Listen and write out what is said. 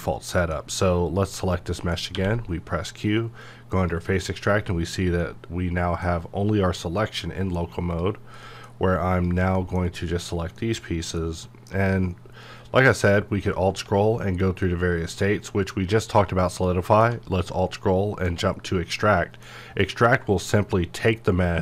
default setup. So let's select this mesh again. We press Q, go under face extract, and we see that we now have only our selection in local mode, where I'm now going to just select these pieces. And like I said, we could alt scroll and go through the various states, which we just talked about solidify. Let's alt scroll and jump to extract. Extract will simply take the mesh